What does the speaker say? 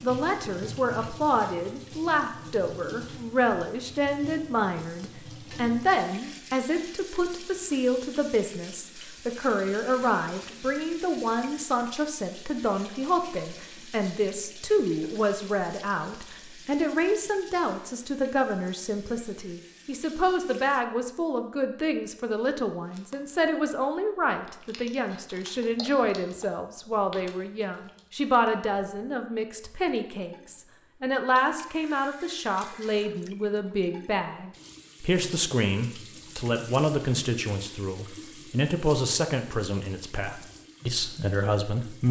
The letters were applauded, laughed over, relished, and admired, and then, as if to put the seal to the business, the courier arrived bringing the one Sancho sent to Don Quixote, and this, too, was read out, and it raised some doubts as to the governor's simplicity. He supposed the bag was full of good things for the little ones, and said it was only right that the youngsters should enjoy themselves while they were young. She bought a dozen of mixed penny cakes, and at last came out of the shop laden with a big bag. Pierce the screen to let one of the constituents through, and interpose a second prism in its path. And her husband